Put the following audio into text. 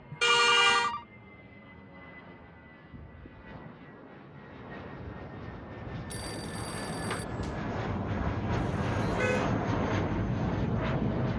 (no speech)